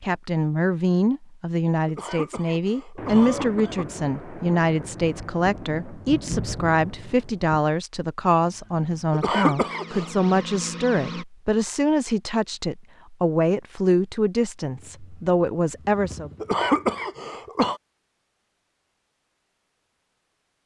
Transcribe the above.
Captain Mervine of the United States Navy, and Mr. Richardson, United States Collector, each subscribed $50 to the cause on his own account. Could so much as stir it, but as soon as he touched it, away it flew to a distance, though it was ever so